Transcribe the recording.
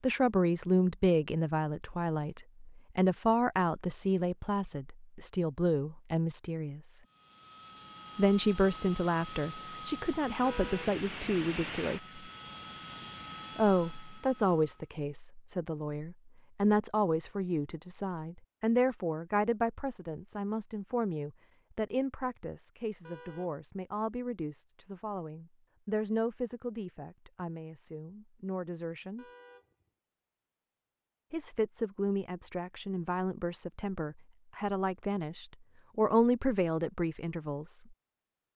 The shrubberies loomed big in the violet twilight, and afar out the sea lay placid, steel blue, and mysterious. Then she burst into laughter. She could not help it, the sight was too ridiculous. "Oh, that's always the case," said the lawyer, "and that's always for you to decide. And therefore, guided by precedents, I must inform you that in practice cases of divorce may all be reduced to the following. There's no physical defect, I may assume, nor desertion." His fits of gloomy abstraction and violent bursts of temper had alike vanished, or only prevailed at brief intervals.